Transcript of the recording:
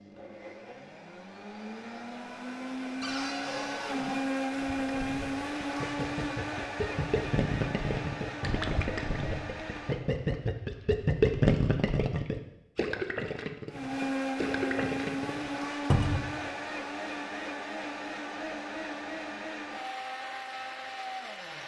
(no speech)